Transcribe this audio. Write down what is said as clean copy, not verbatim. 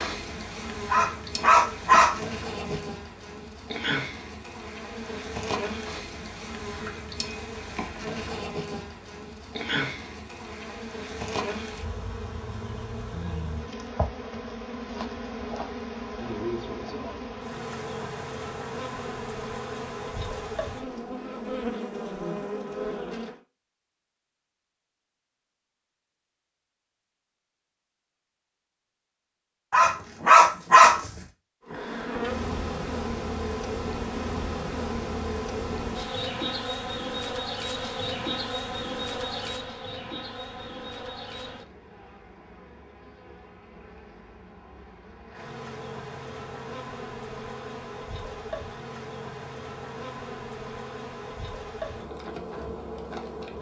(no speech)